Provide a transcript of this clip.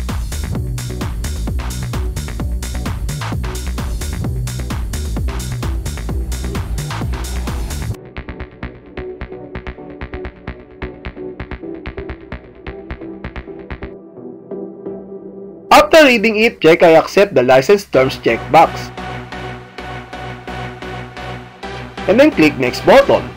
After reading it, check I accept the license terms checkbox. And then click next button.